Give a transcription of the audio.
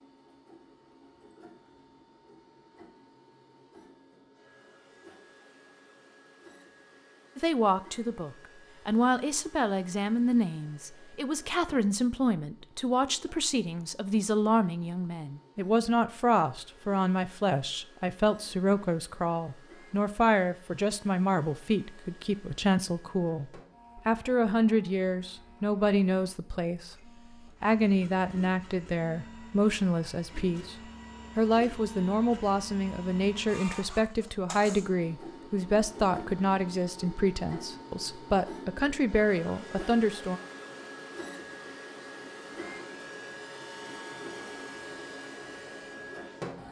They walked to the book, and while Isabella examined the names, it was Catherine's employment to watch the proceedings of these alarming young men. It was not frost, for on my flesh I felt siroco's crawl, nor fire, for just my marble feet could keep a chancel cool. After 100 years, nobody knows the place. Agony that enacted there, motionless as peace. Her life was the normal blossoming of a nature introspective to a high degree, whose best thought could not exist in pretense. But a country burial, a thunderstorm,